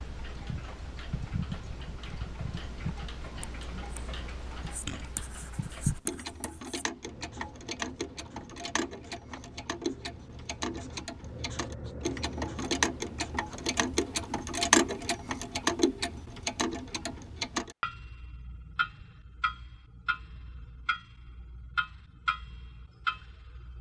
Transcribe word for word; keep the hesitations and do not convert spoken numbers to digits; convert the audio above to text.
(no speech)